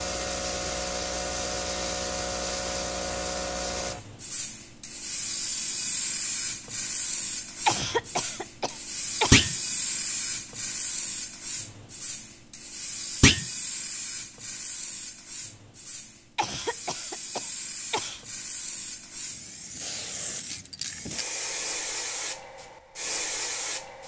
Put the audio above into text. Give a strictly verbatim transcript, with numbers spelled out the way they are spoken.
(no speech)